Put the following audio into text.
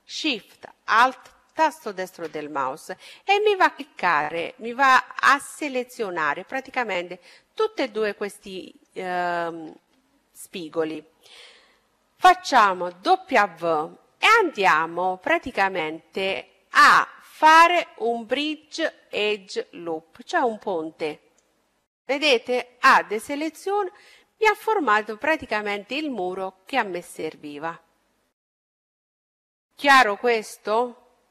Shift, Alt, tasto destro del mouse e mi va a cliccare, mi va a selezionare praticamente tutti e due questi spigoli. Facciamo W e andiamo praticamente a fare un bridge edge loop, cioè un ponte. Vedete? A deselezione mi ha formato praticamente il muro che a me serviva. Chiaro questo?